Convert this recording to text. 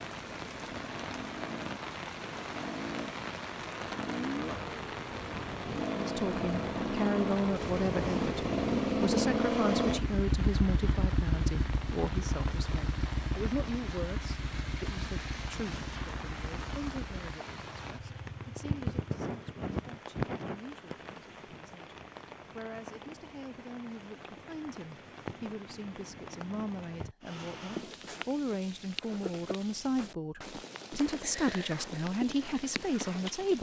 His talking, carried on at whatever age, was a sacrifice which he owed to his mortified vanity or his self-respect. It was not your words, it was the truth spoken in words. One don't know what was expressed. It seemed as if to some express virtue and unusual qualities of his nature, whereas if Mr. Hale could only have looked behind him, he would have seen biscuits and marmalade and what not, all arranged in formal order on the sideboard. Into the study just now, and he had his face on the table.